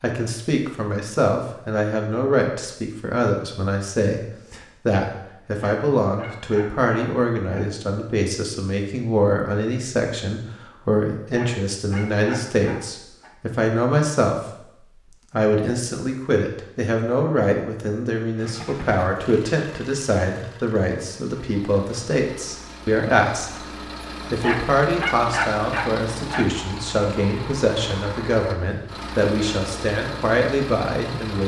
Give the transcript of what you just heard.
I can speak for myself, and I have no right to speak for others when I say that if I belonged to a party organized on the basis of making war on any section or interest in the United States, if I know myself, I would instantly quit it. They have no right within their municipal power to attempt to decide the rights of the people of the states. We are asked, if a party hostile to our institutions shall gain possession of the government, that we shall stand quietly by and wait